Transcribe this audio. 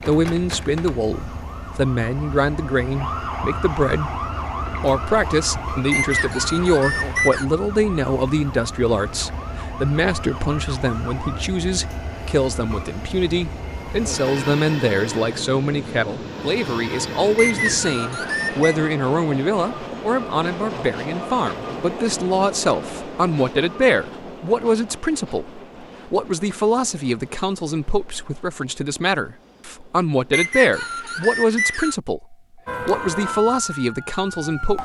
The women spin the wool, the men grind the grain, make the bread, or practice, in the interest of the seigneur, what little they know of the industrial arts. The master punishes them when he chooses, kills them with impunity, and sells them and theirs like so many cattle. Slavery is always the same, whether in a Roman villa or on a barbarian farm. But this law itself, on what did it bear? What was its principle? What was the philosophy of the councils and popes with reference to this matter? On what did it bear? What was its principle? What was the philosophy of the councils and popes?